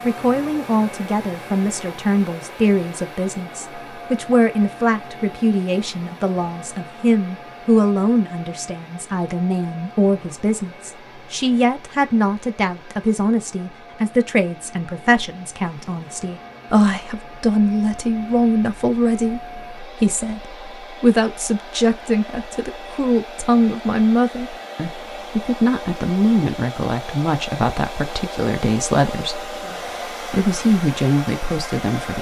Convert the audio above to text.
recoiling altogether from Mr. Turnbull's theories of business, which were in flat repudiation of the laws of him who alone understands either man or his business, she yet had not a doubt of his honesty, as the trades and professions count honesty. "I have done Letty wrong enough already," he said, "without subjecting her to the cruel tongue of my mother." He could not at the moment recollect much about that particular day's letters. It was he who generally posted them for the